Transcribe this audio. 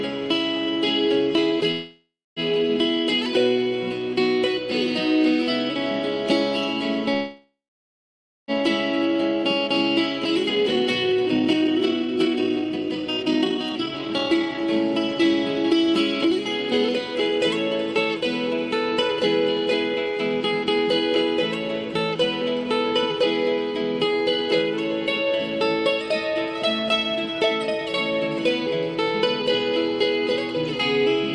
(no speech)